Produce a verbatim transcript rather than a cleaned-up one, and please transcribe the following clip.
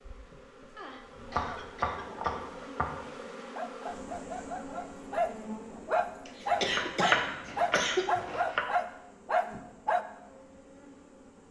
(no speech)